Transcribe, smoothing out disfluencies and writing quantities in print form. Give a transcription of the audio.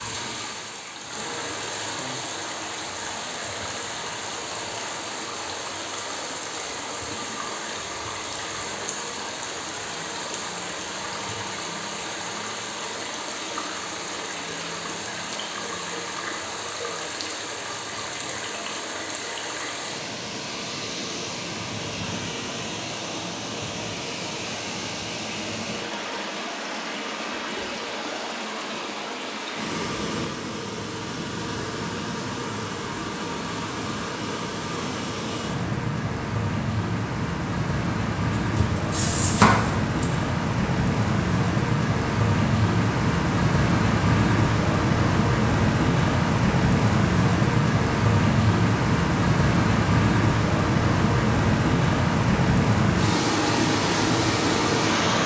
(no speech)